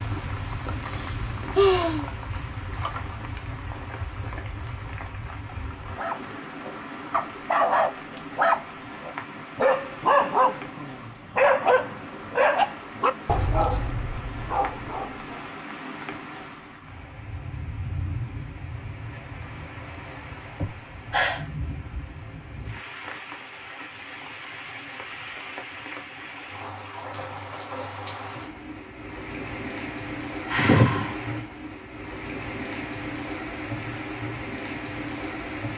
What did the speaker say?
(no speech)